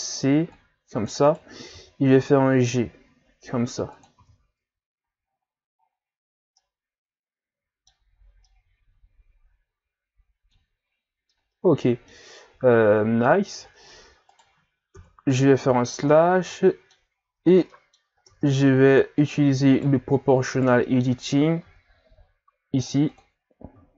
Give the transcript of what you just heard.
C, comme ça, et je vais faire un G, comme ça. Ok, nice. Je vais faire un slash et je vais utiliser le proportional editing ici.